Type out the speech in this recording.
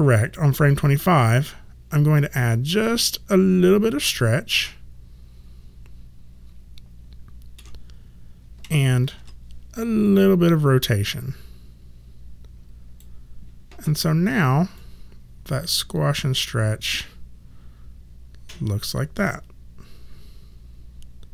Correct. On frame 25, I'm going to add just a little bit of stretch and a little bit of rotation. And so now that squash and stretch looks like that.